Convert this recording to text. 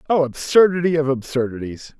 Oh, absurdity of absurdities.